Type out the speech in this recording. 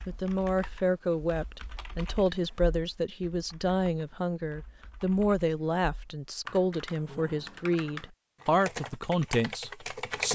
But the more Ferko wept and told his brothers that he was dying of hunger, the more they laughed and scolded him for his greed. Part of the contents.